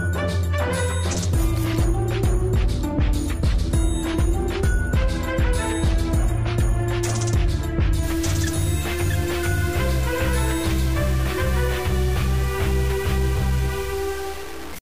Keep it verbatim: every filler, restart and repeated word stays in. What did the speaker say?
(no speech)